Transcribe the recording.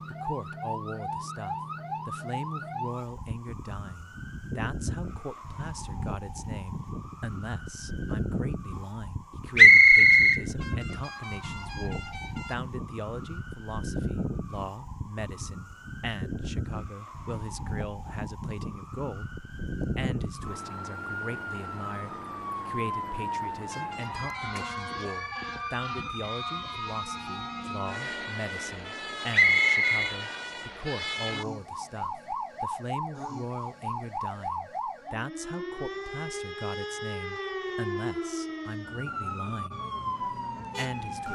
The court all wore the stuff, the flame of royal anger dying. That's how court plaster got its name, unless I'm greatly lying. He created patriotism and taught the nation's war, founded theology, philosophy, law, medicine, and Chicago. Well, his grill has a plating of gold, and his twistings are greatly admired. He created patriotism and taught the nation's war, founded theology, philosophy, law, medicine, and Chicago. The court all wore the stuff, the flame of royal anger dying. That's how court plaster got its name, unless I'm greatly lying. And his